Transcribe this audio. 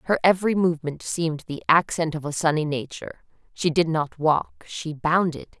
Her every movement seemed the accent of a sunny nature. She did not walk, she bounded,